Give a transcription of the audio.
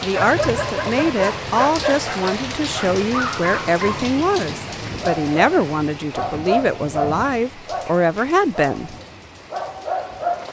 The artist that made it all just wanted to show you where everything was, but he never wanted you to believe it was alive or ever had been.